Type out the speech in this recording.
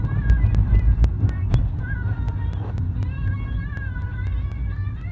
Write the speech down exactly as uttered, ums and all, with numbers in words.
(no speech)